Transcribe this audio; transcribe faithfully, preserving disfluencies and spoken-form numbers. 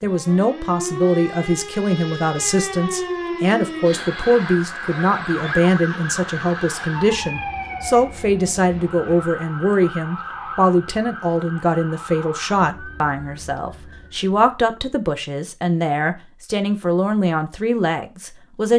There was no possibility of his killing him without assistance, and of course the poor beast could not be abandoned in such a helpless condition, so Faye decided to go over and worry him while Lieutenant Alden got in the fatal shot. Buying herself, she walked up to the bushes, and there, standing forlornly on three legs, was a